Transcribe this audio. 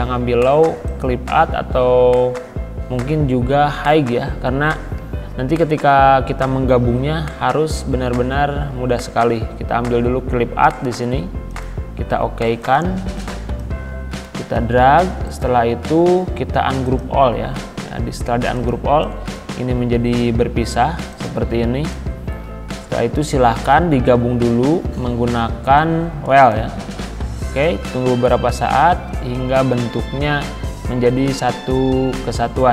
Ngambil low, clip art, atau mungkin juga high ya, karena nanti ketika kita menggabungnya harus benar-benar mudah sekali. Kita ambil dulu clip art di sini, kita oke-kan, kita drag, setelah itu kita ungroup all ya. Setelah di ungroup all, ini menjadi berpisah seperti ini. Setelah itu silahkan digabung dulu menggunakan well ya. Oke, tunggu beberapa saat hingga bentuknya menjadi satu kesatuan.